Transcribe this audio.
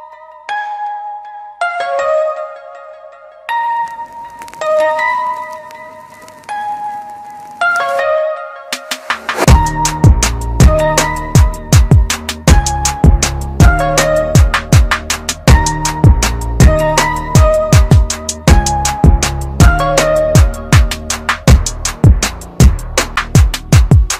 (no speech)